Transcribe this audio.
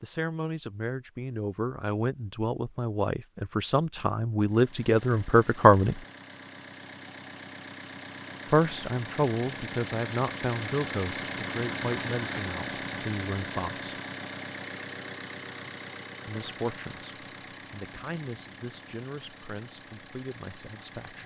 The ceremonies of marriage being over, I went and dwelt with my wife, and for some time we lived together in perfect harmony. First, I am troubled because I have not found Gokos, the great white medicine owl, continued Running Fox. Misfortunes. And the kindness of this generous prince completed my satisfaction.